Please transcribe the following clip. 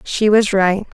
She was right.